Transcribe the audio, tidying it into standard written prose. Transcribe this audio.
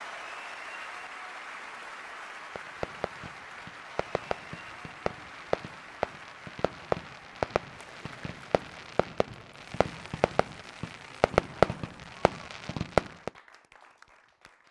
(no speech)